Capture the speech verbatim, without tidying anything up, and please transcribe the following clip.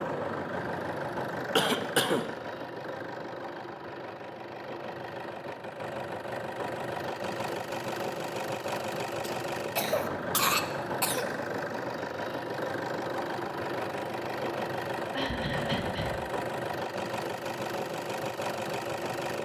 (no speech)